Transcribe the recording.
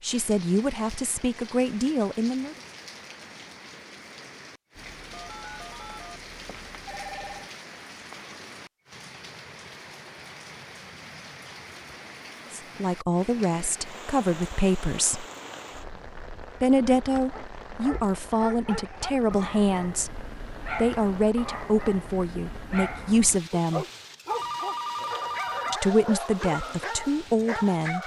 She said you would have to speak a great deal in the nursery. Like all the rest, covered with papers. Benedetto, you are fallen into terrible hands. They are ready to open for you. Make use of them. To witness the death of 2 old men